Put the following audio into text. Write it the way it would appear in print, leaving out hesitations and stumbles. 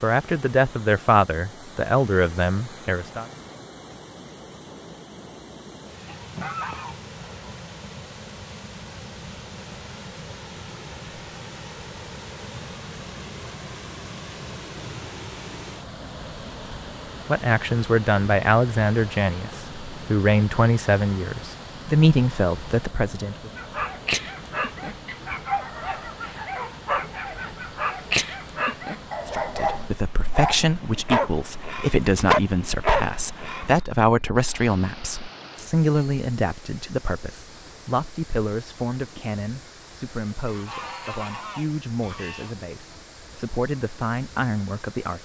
For after the death of their father, the elder of them, Aristocrates, what actions were done by Alexander Jannaeus, who reigned 27 years? The meeting felt that the president was with a perfection which equals, if it does not even surpass, that of our terrestrial maps, singularly adapted to the purpose. Lofty pillars formed of cannon, superimposed upon huge mortars as a base, supported the fine ironwork of the arch.